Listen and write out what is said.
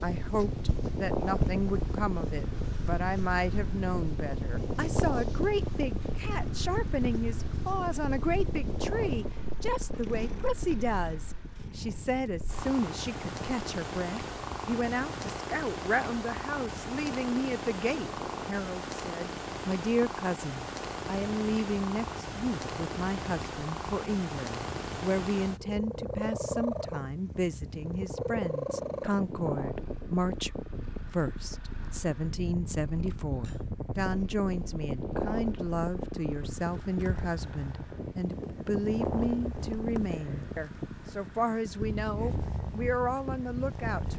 I hoped that nothing would come of it, but I might have known better. I saw a great big cat sharpening his claws on a great big tree, just the way Pussy does, she said as soon as she could catch her breath. He went out to scout round the house, leaving me at the gate, Harold said. My dear cousin, I am leaving next week with my husband for England, where we intend to pass some time visiting his friends. Concord, March 1st, 1774. Don joins me in kind love to yourself and your husband, and believe me to remain. So far as we know, we are all on the lookout to